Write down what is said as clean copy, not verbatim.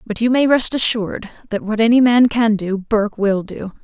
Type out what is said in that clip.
But you may rest assured that what any man can do, Burke will do.